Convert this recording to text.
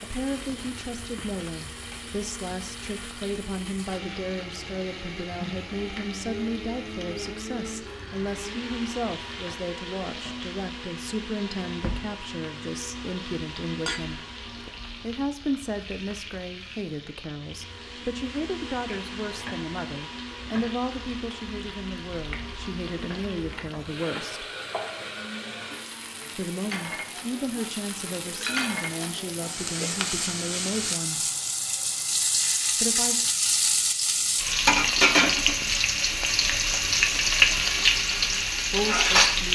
Apparently he trusted no one. This last trick played upon him by the daring Scarlet Pimpernel had made him suddenly doubtful of success, unless he himself was there to watch, direct, and superintend the capture of this impudent Englishman. It has been said that Miss Grey hated the Carrolls, but she hated the daughters worse than the mother, and of all the people she hated in the world, she hated Amelia Carroll the worst. For the moment, even her chance of ever seeing the man she loved again had become a remote one. But if I...